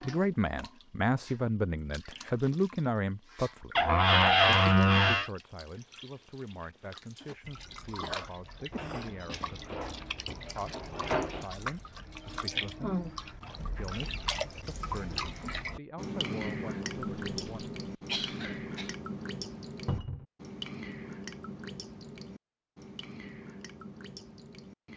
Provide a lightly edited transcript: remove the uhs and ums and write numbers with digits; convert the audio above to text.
The great man, massive and benignant, had been looking at him thoughtfully. After a short silence, he was to remark that concessions flew about thick in the air of the thought, silence, speechlessness, stillness, eternity. The outside world was filled with wonder.